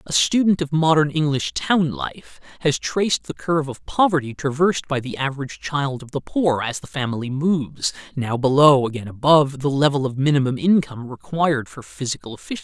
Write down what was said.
A student of modern English town life has traced the curve of poverty traversed by the average child of the poor as the family moves, now below, again above, the level of minimum income required for physical efficiency.